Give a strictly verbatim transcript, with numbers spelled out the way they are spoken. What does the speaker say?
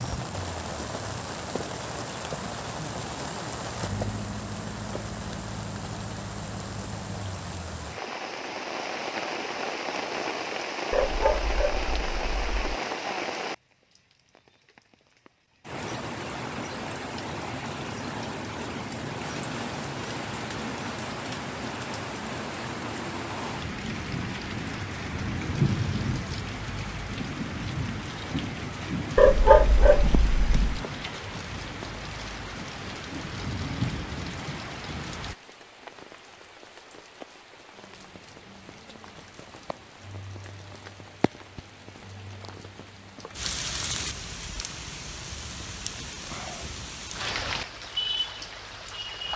(no speech)